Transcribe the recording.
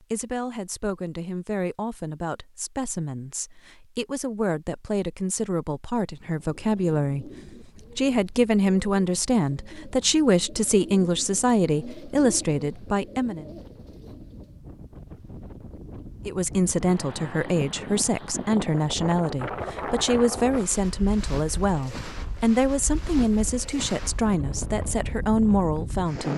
Isabel had spoken to him very often about specimens. It was a word that played a considerable part in her vocabulary. She had given him to understand that she wished to see English society illustrated by eminent. It was incidental to her age, her sex, and her nationality, but she was very sentimental as well, and there was something in Mrs. Touchette's dryness that set her own moral fountain